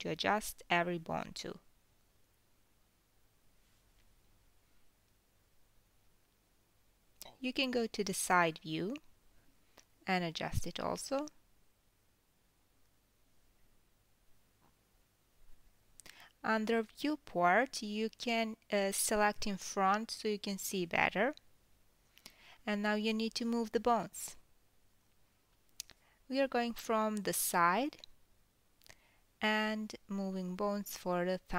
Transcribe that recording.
to adjust every bone too. You can go to the side view and adjust it also. Under viewport, you can select in front so you can see better. And now you need to move the bones. We are going from the side and moving bones for the thumb.